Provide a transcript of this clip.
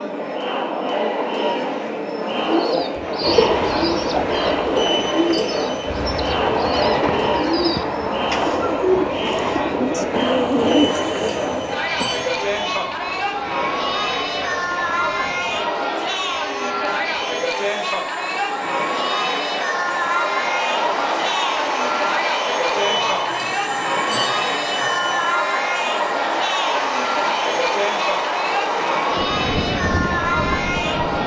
(no speech)